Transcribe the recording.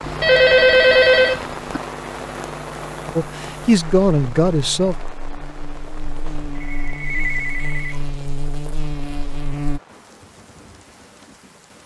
Well, he's gone and got himself.